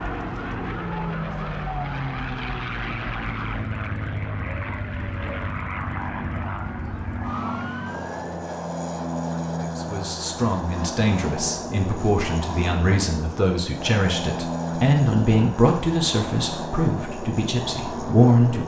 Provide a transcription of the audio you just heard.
Was strong and dangerous in proportion to the unreason of those who cherished it, and on being brought to the surface proved to be gypsy, worn to